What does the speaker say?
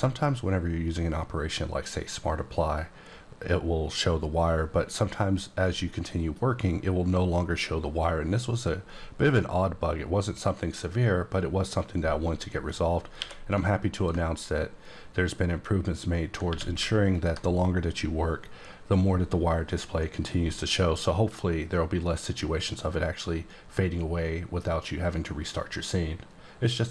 Sometimes whenever you're using an operation like, say, Smart Apply, it will show the wire, but sometimes as you continue working, it will no longer show the wire. And this was a bit of an odd bug. It wasn't something severe, but it was something that I wanted to get resolved. And I'm happy to announce that there's been improvements made towards ensuring that the longer that you work, the more that the wire display continues to show. So hopefully there will be less situations of it actually fading away without you having to restart your scene. It's just